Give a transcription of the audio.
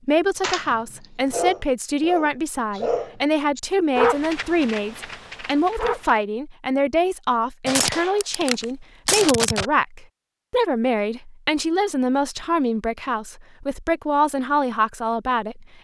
Mabel took a house, and Sid paid studio rent beside, and they had 2 maids and then 3 maids, and what with their fighting, and their days off, and eternally changing, Mabel was a wreck. Never married, and she lives in the most charming brick house, with brick walls and hollyhocks all about it,